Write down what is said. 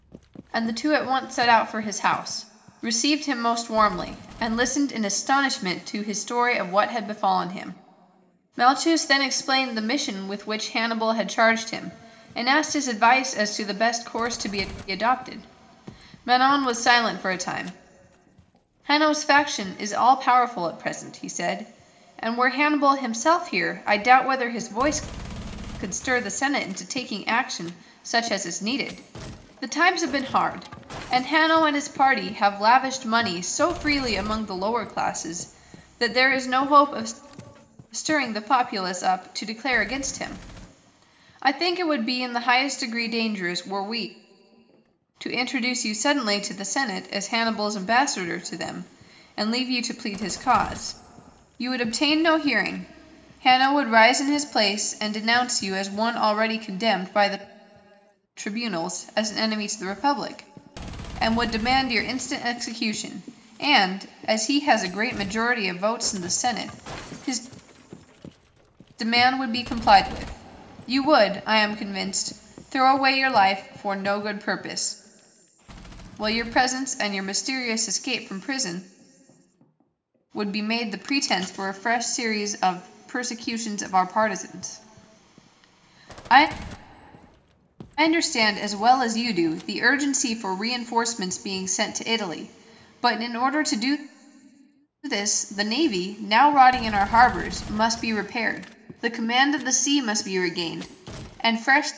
And the two at once set out for his house, received him most warmly, and listened in astonishment to his story of what had befallen him. Malchus then explained the mission with which Hannibal had charged him, and asked his advice as to the best course to be adopted. Manon was silent for a time. Hanno's faction is all-powerful at present, he said, and were Hannibal himself here, I doubt whether his voice could stir the Senate into taking action such as is needed. The times have been hard, and Hanno and his party have lavished money so freely among the lower classes that there is no hope of stirring the populace up to declare against him. I think it would be in the highest degree dangerous were we to introduce you suddenly to the Senate as Hannibal's ambassador to them, and leave you to plead his cause. You would obtain no hearing. Hanno would rise in his place and denounce you as one already condemned by the tribunals as an enemy to the Republic, and would demand your instant execution, and, as he has a great majority of votes in the Senate, his demand would be complied with. You would, I am convinced, throw away your life for no good purpose, while your presence and your mysterious escape from prison would be made the pretense for a fresh series of persecutions of our partisans. I understand as well as you do the urgency for reinforcements being sent to Italy, but in order to do this, the navy, now rotting in our harbors, must be repaired. The command of the sea must be regained, and fresh